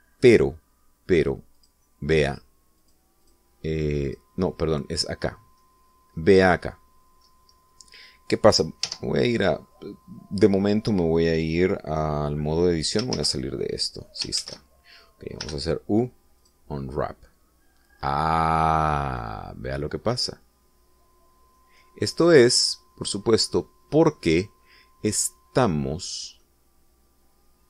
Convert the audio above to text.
Pero, vea, no, perdón, es acá. Vea acá. ¿Qué pasa? De momento me voy a ir al modo de edición, voy a salir de esto. Sí está. Okay, vamos a hacer unwrap. Vea lo que pasa. Esto es, por supuesto, porque estamos